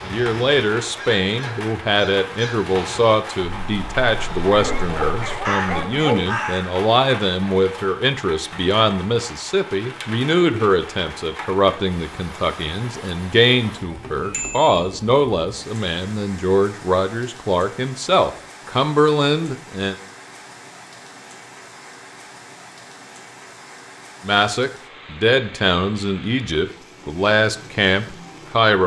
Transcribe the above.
A year later, Spain, who had at intervals sought to detach the Westerners from the Union and ally them with her interests beyond the Mississippi, renewed her attempts at corrupting the Kentuckians and gained to her cause no less a man than George Rogers Clark himself. Cumberland and Massac, dead towns in Egypt, the last camp, Cairo.